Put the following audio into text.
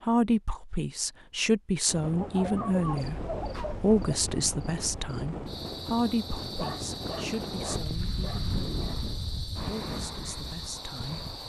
Hardy poppies should be sown even earlier. August is the best time. Hardy poppies should be sown even earlier. August is the best time.